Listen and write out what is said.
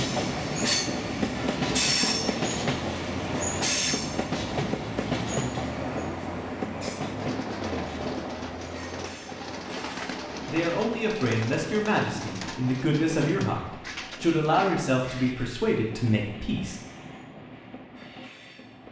They are only afraid lest your majesty, in the goodness of your heart, should allow yourself to be persuaded to make peace.